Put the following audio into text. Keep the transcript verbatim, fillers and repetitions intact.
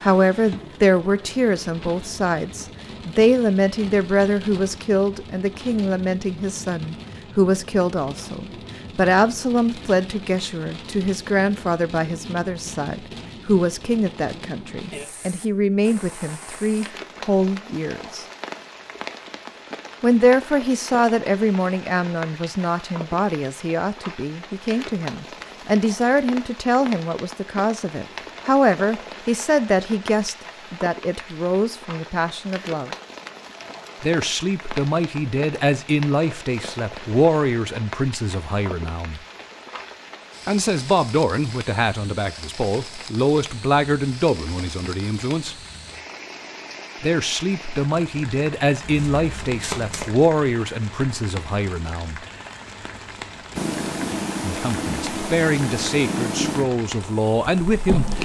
However, there were tears on both sides, they lamenting their brother who was killed, and the king lamenting his son, who was killed also. But Absalom fled to Geshur, to his grandfather by his mother's side, who was king of that country, and he remained with him three whole years. When therefore he saw that every morning Amnon was not in body as he ought to be, he came to him, and desired him to tell him what was the cause of it. However, he said that he guessed that it rose from the passion of love. There sleep the mighty dead, as in life they slept, warriors and princes of high renown. And says Bob Doran, with the hat on the back of his pole, lowest blackguard in Dublin when he's under the influence. There sleep the mighty dead, as in life they slept, warriors and princes of high renown. And countenance, bearing the sacred scrolls of law, and with him